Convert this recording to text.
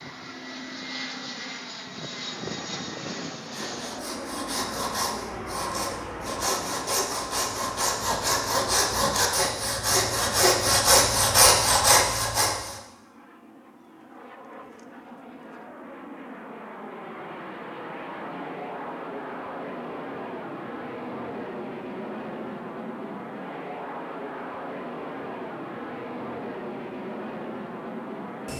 (no speech)